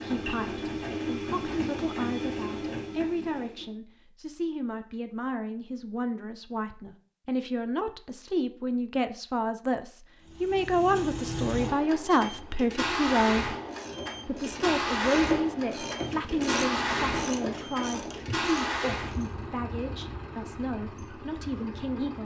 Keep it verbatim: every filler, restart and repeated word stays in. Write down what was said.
He piped, and cocked his little eyes about in every direction to see who might be admiring his wondrous whiteness. And if you are not asleep when you get as far as this, you may go on with the story by yourself perfectly well. But the stork arose in his nest, flapping his wings crossly, and cried, "Leave off, you baggage!" Else no, not even King Eagle